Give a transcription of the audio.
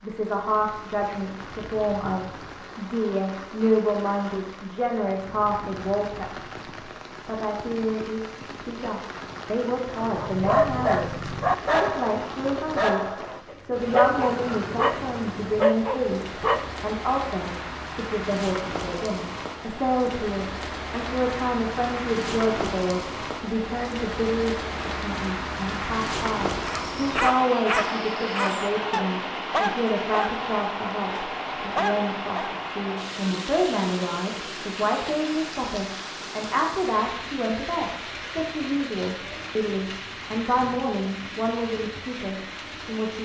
This is a harsh judgment to form of dear, noble-minded, generous-hearted Walter. But I fear you speak up. They worked hard for 9 hours. It was like 300. So the young woman was sent home to bring in food, and also to give the horses their dinner. A sail appeared, and for a time the frenzy of joy prevailed, to be turned to bitter disappointment and half hard. Too far away that he could give her grace to them, until they tried to cross the heart, and then across the sea. When the third man arrived, his wife gave him his supper, and after that he went to bed, just as usual, idly, and by morning one was in a stupor, in which